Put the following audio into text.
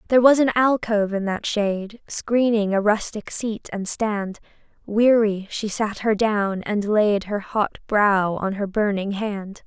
There was an alcove in that shade, screening a rustic seat and stand. Weary, she sat her down and laid her hot brow on her burning hand.